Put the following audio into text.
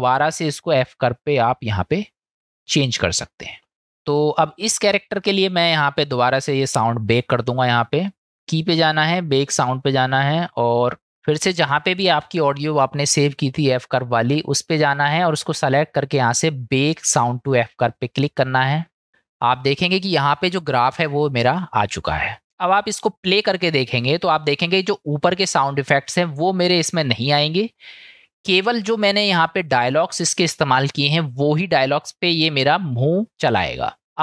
दोबारा से इसको F कर्व पे आप यहाँ पे चेंज कर सकते हैं। तो अब इस कैरेक्टर के लिए मैं यहाँ पे दोबारा से ये साउंड बेक कर दूंगा। यहाँ पे की पे जाना है, बेक साउंड पे जाना है और फिर से जहाँ पे भी आपकी ऑडियो आपने सेव की थी F कर्व वाली उस पे जाना है और उसको सेलेक्ट करके यहाँ से bake sound to F curve पे क्लिक करना है। आप देखेंगे कि यहाँ पे जो ग्राफ है वो मेरा आ चुका है। अब आप इसको प्ले करके देखेंगे तो आप देखेंगे जो ऊपर के साउंड इफेक्ट्स हैं वो मेरे इसमें नहीं आएंगे, केवल जो मैंने यहाँ पे डायलॉग्स इसके इस्तेमाल किए हैं वो ही डायलॉग्स पे ये मेरा मुंह चलाएगा।